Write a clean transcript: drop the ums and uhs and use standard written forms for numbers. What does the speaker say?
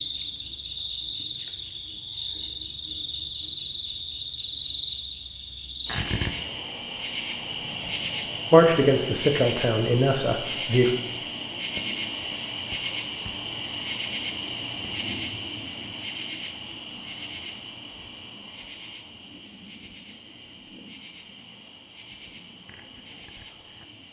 Marched against the Sikh town Inasa,